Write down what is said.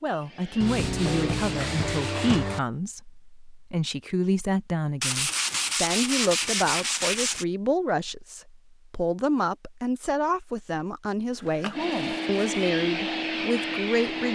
Well, I can wait till you recover until he comes. And she coolly sat down again. Then he looked about for the 3 bulrushes, pulled them up, and set off with them on his way home. He was married with great